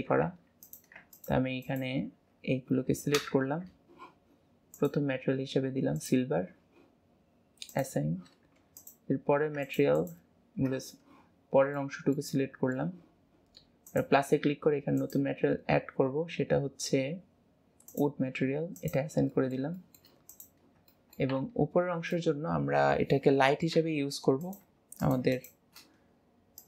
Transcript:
করা। তো আমি এখানে এইগুলোকে সিলেক্ট করলাম। প্রথম ম্যাটেরিয়াল হিসেবে দিলাম সিলভার, অ্যাসাইন। এরপরে ম্যাটেরিয়ালগুলো পরের অংশটুকু সিলেক্ট করলাম। আর প্লাসে ক্লিক করে এখানে নতুন ম্যাটেরিয়াল অ্যাড করব, সেটা হচ্ছে উড ম্যাটেরিয়াল। এটা অ্যাসাইন করে দিলাম। এবং উপরের অংশের জন্য আমরা এটাকে লাইট হিসেবে ইউজ করব। আমাদের